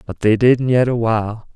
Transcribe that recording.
But they did yet a while,